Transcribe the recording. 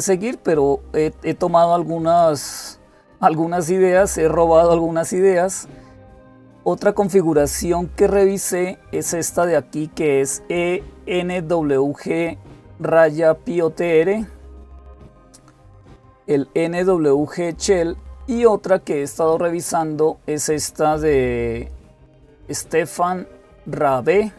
seguir, pero he tomado algunas ideas, he robado algunas ideas. Otra configuración que revisé es esta de aquí, que es NWG-POTR, el NWG Shell, y otra que he estado revisando es esta de Stefan Rabe,